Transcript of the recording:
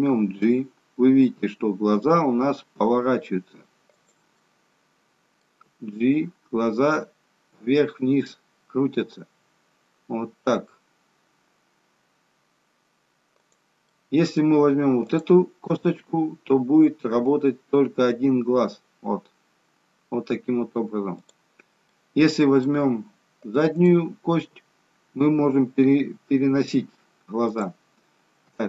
нажмем G, вы видите, что глаза у нас поворачиваются. G, глаза вверх-вниз крутятся. Вот так. Если мы возьмем вот эту косточку, то будет работать только один глаз. Вот таким вот образом. Если возьмем заднюю кость, мы можем переносить глаза.